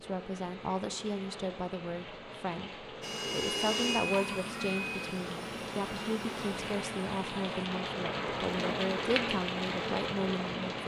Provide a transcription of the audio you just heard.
to represent all that she understood by the word friend. It was seldom that words were exchanged between them. The opportunity came scarcely, often have been months away, but whenever it did come, it made a bright moment in her